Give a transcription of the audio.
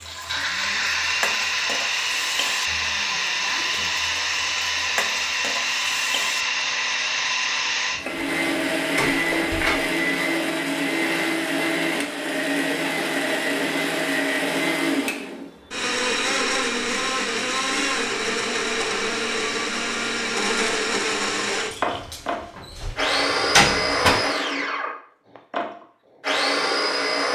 (no speech)